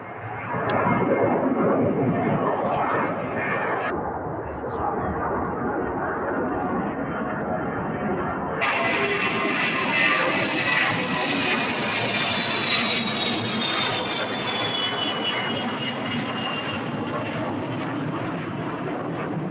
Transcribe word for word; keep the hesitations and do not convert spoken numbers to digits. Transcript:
(no speech)